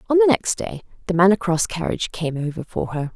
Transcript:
On the next day, the man across carriage came over for her.